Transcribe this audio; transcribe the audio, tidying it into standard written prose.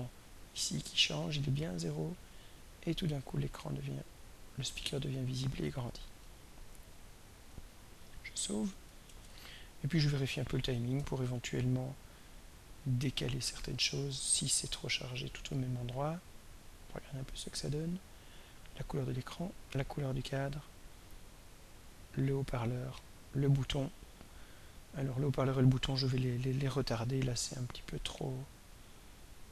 ici qui change, il est bien à 0, et tout d'un coup l'écran devient, le speaker devient visible et grandit. Je sauve, et puis je vérifie un peu le timing pour éventuellement décaler certaines choses si c'est trop chargé tout au même endroit. On va regarder un peu ce que ça donne. La couleur de l'écran, la couleur du cadre, le haut-parleur, le bouton. Alors le haut-parleur et le bouton, je vais les retarder, là c'est un petit peu trop